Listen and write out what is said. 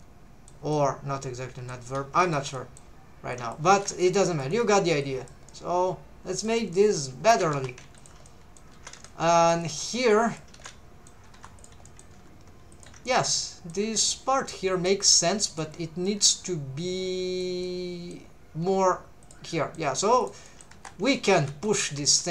or not exactly, not verb, I'm not sure right now, but it doesn't matter, you got the idea. So let's make this betterly. And here, yes, this part here makes sense, but it needs to be more here. Yeah, so we can push this thing